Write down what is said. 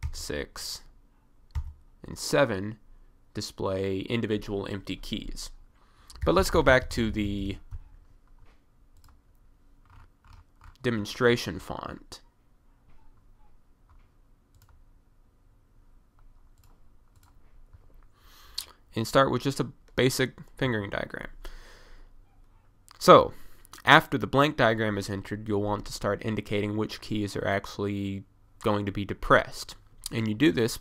6, and 7 display individual empty keys. But let's go back to the demonstration font. And start with just a basic fingering diagram. So, after the blank diagram is entered, you'll want to start indicating which keys are actually going to be depressed. And you do this